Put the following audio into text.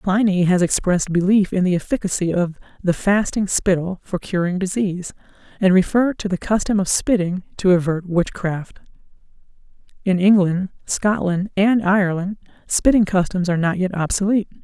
Pliny has expressed belief in the efficacy of the fasting spittle for curing disease, and referred to the custom of spitting to avert witchcraft. In England, Scotland, and Ireland, spitting customs are not yet obsolete.